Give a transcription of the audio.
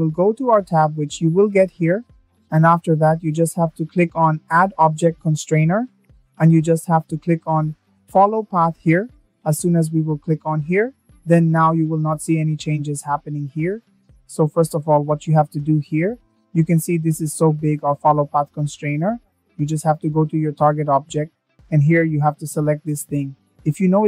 We'll go to our tab, which you will get here. And after that, you just have to click on Add Object Constrainer. And you just have to click on Follow Path here. As soon as we will click on here, then now you will not see any changes happening here. So first of all, what you have to do here, you can see this is so big, our Follow Path Constrainer. You just have to go to your target object. And here you have to select this thing. If you know